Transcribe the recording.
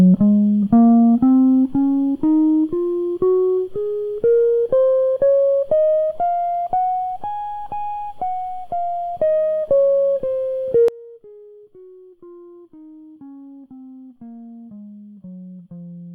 (no speech)